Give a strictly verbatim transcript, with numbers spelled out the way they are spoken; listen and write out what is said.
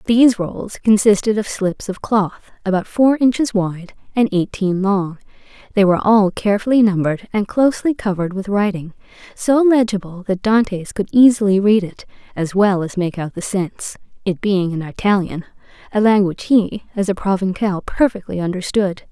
These rolls consisted of slips of cloth about four inches wide and eighteen long. They were all carefully numbered and closely covered with writing, so legible that Dantes could easily read it, as well as make out the sense, it being in Italian, a language he, as a Provençal, perfectly understood.